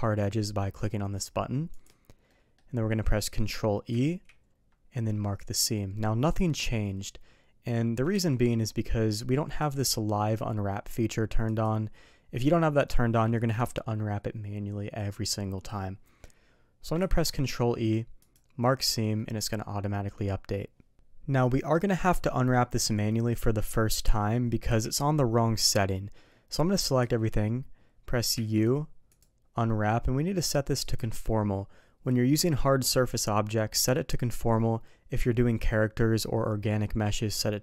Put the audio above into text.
hard edges by clicking on this button. And then we're going to press Control E and then mark the seam. Now nothing changed, and the reason being is because we don't have this live unwrap feature turned on. If you don't have that turned on, you're going to have to unwrap it manually every single time. So I'm going to press Control E, mark seam, and it's going to automatically update. Now we are going to have to unwrap this manually for the first time because it's on the wrong setting. So I'm going to select everything, press U, unwrap, and we need to set this to conformal. When you're using hard surface objects, set it to conformal. If you're doing characters or organic meshes, set it